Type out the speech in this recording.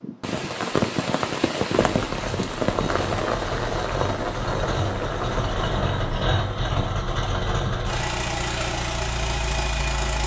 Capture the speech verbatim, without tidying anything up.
(no speech)